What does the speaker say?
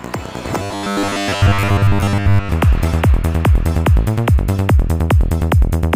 (no speech)